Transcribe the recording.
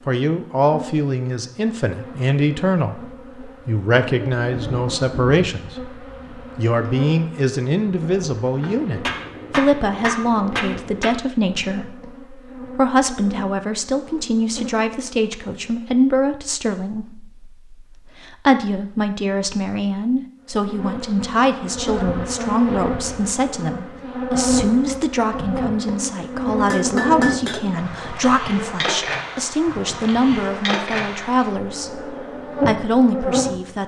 For you, all feeling is infinite and eternal. You recognize no separations. Your being is an indivisible unit. Philippa has long paid the debt of nature. Her husband, however, still continues to drive the stagecoach from Edinburgh to Stirling. Adieu, my dearest Marianne. So he went and tied his children with strong ropes and said to them, as soon as the Draken comes in sight, call out as loud as you can, Drakenflesh, extinguish the number of my fellow travelers. I could only perceive that